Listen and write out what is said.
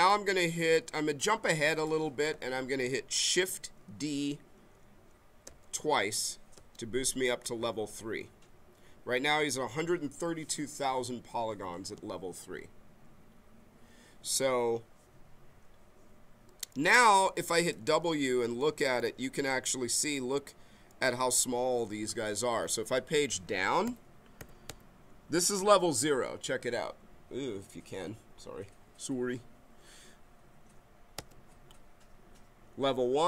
Now I'm going to jump ahead a little bit, and I'm going to hit Shift D twice to boost me up to level 3. Right now he's 132,000 polygons at level 3. So now if I hit W and look at it, you can actually see, look at how small these guys are. So if I page down, this is level 0. Check it out. Ooh, if you can. Sorry. Level 1.